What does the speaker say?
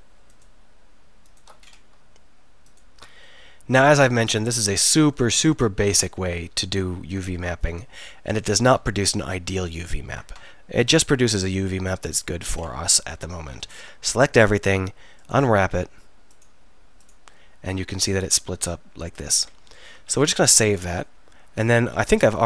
Now, as I've mentioned, this is a super basic way to do UV mapping, and it does not produce an ideal UV map. It just produces a UV map that's good for us at the moment. Select everything, unwrap it, and you can see that it splits up like this. So we're just going to save that, and then I think I've